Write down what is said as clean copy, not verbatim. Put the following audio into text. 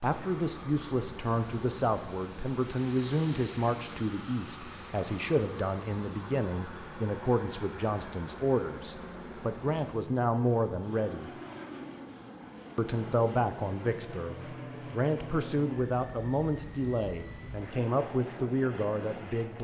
After this useless turn to the southward, Pemberton resumed his march to the east, as he should have done in the beginning, in accordance with Johnston's orders. But Grant was now more than ready. Pemberton fell back on Vicksburg. Grant pursued without a moment's delay, and came up with the rear guard at Big